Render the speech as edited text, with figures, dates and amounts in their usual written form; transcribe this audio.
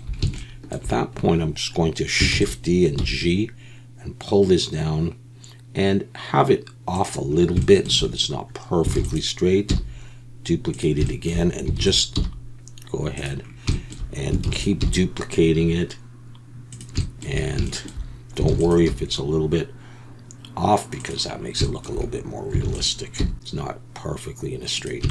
At that point, I'm just going to Shift D and G and pull this down and have it off a little bit so that it's not perfectly straight. Duplicate it again and just go ahead and keep duplicating it. And don't worry if it's a little bit off, because that makes it look a little bit more realistic. It's not perfectly in a straight